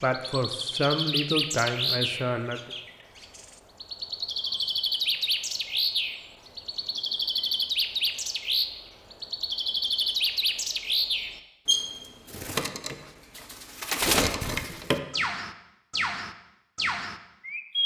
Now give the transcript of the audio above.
But for some little time I saw nothing.